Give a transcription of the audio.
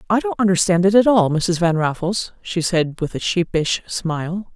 "I don't understand it at all, Mrs. Van Raffles," she said with a sheepish smile.